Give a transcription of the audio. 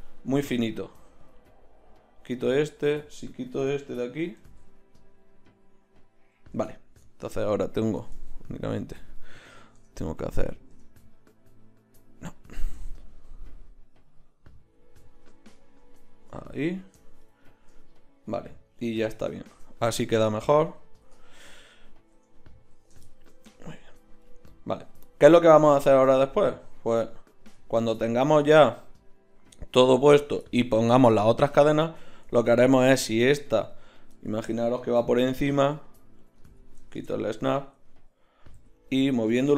muy finito. Quito este, si quito este de aquí. Vale, entonces ahora tengo únicamente, tengo que hacer, no, ahí, vale, y ya está bien, así queda mejor. Muy bien. Vale, ¿qué es lo que vamos a hacer ahora después? Pues cuando tengamos ya todo puesto y pongamos las otras cadenas, lo que haremos es, si esta, imaginaros que va por encima, quito el snap y moviéndolo